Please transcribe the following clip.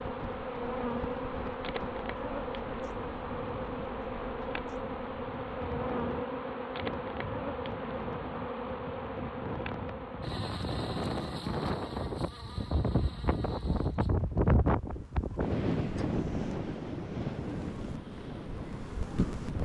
(no speech)